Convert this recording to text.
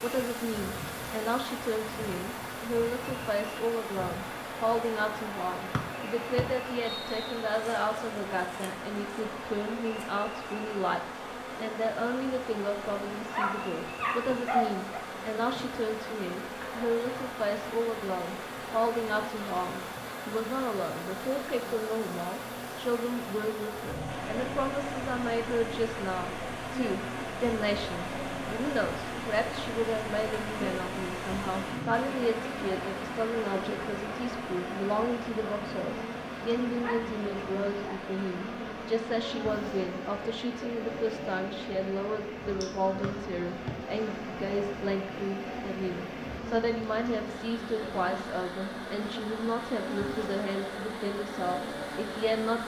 What does it mean? And now she turned to him, her little face all aglow, holding out some wine. He declared that he had taken the other out of the gutter, and he could turn him out when he liked, and that only the finger probably see the bird. What does it mean? And now she turned to him, her little face all aglow, holding out some wine. He was not alone. The 4 Kekonomo children were with her, and the promises I made her just now, too. Damnation. Who knows? Perhaps she would have made a new man of me somehow. Finally it appeared that the stolen object was a teaspoon belonging to the boxers. The indignant image rose before him, just as she was then. After shooting it the first time, she had lowered the revolver in terror, and gazed blankly at him, so that he might have seized her twice over, and she would not have lifted her hand to defend herself if he had not